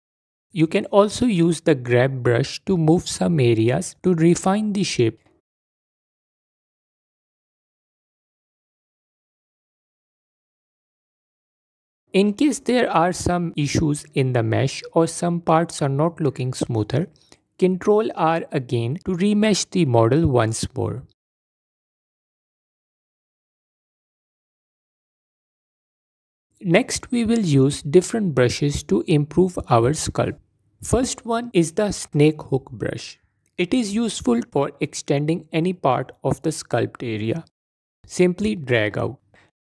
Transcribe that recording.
You can also use the grab brush to move some areas to refine the shape. In case there are some issues in the mesh or some parts are not looking smoother, Ctrl R again to remesh the model once more. Next, we will use different brushes to improve our sculpt. First one is the snake hook brush. It is useful for extending any part of the sculpt area. Simply drag out.